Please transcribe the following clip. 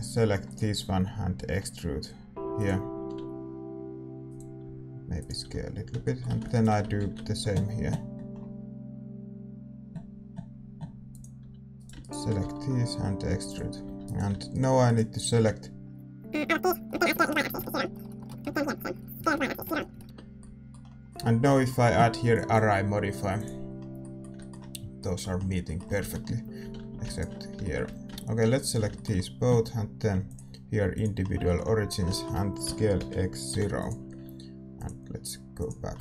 select this one and extrude here. Maybe scale a little bit, and then I do the same here. Select these and extrude. And now I need to select and now if I add here array modifier, those are meeting perfectly, except here. Okay, let's select these both, and then here individual origins and scale x0. And let's go back.